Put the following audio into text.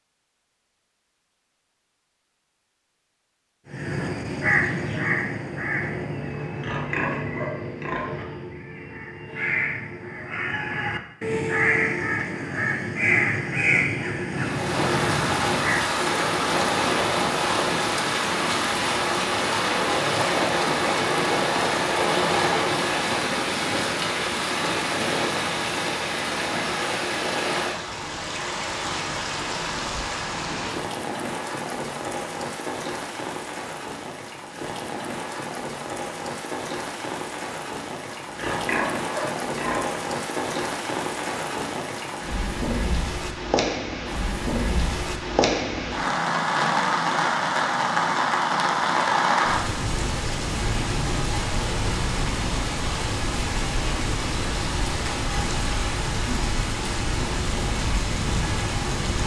(no speech)